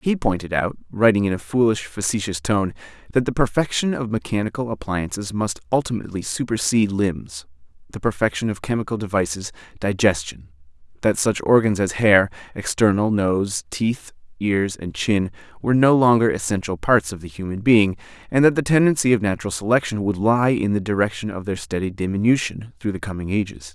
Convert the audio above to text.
He pointed out, writing in a foolish, facetious tone, that the perfection of mechanical appliances must ultimately supersede limbs, the perfection of chemical devices, digestion, that such organs as hair, external nose, teeth, ears, and chin were no longer essential parts of the human being, and that the tendency of natural selection would lie in the direction of their steady diminution through the coming ages.